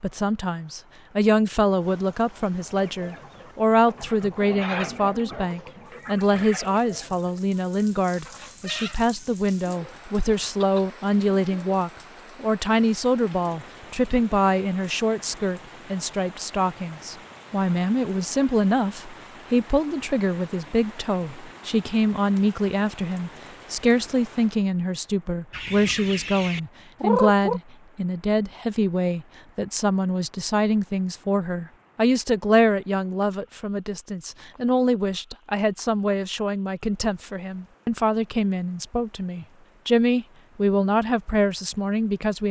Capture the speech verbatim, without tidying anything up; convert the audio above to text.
But sometimes a young fellow would look up from his ledger, or out through the grating of his father's bank, and let his eyes follow Lena Lingard as she passed the window with her slow, undulating walk, or tiny Soderball tripping by in her short skirt and striped stockings. Why, ma'am, it was simple enough. He pulled the trigger with his big toe. She came on meekly after him, scarcely thinking in her stupor where she was going, and glad, in a dead, heavy way, that someone was deciding things for her. I used to glare at young Lovett from a distance, and only wished I had some way of showing my contempt for him. And father came in and spoke to me. "Jimmy, we will not have prayers this morning because we